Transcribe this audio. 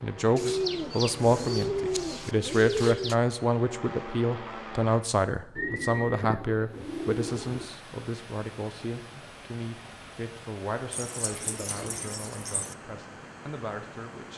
The jokes of a small community. It is rare to recognize one which would appeal to an outsider, but some of the happier witticisms of this radical scene to me fit for wider circulation than our journal and present, and the barrister which